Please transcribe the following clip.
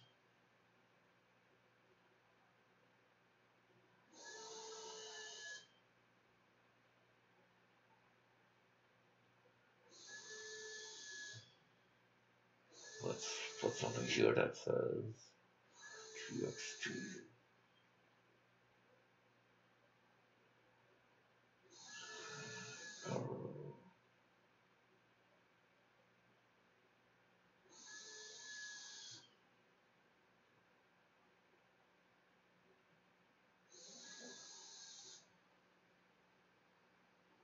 Let's put something here that says 2x2.